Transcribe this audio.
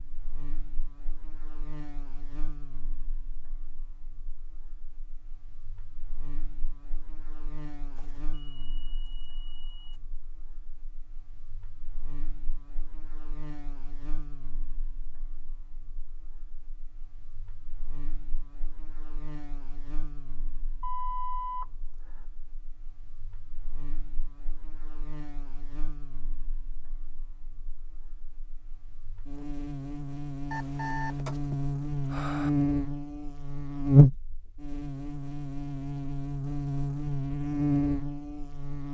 (no speech)